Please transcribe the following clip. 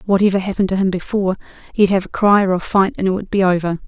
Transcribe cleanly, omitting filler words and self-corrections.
Whatever happened to him before, he'd have a cry or a fight and it would be over.